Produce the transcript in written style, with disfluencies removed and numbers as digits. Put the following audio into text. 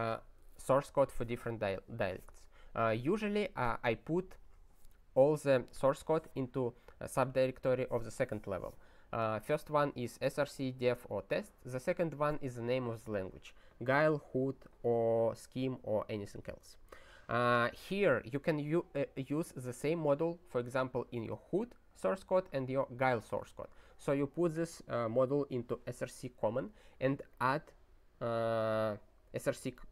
source code for different dialects. Usually I put all the source code into a subdirectory of the second level. First one is src dev or test. The second one is the name of the language, Guile, Hood, or Scheme, or anything else. Here you can use the same model, for example, in your Hood source code and your Guile source code. So you put this model into src common and add src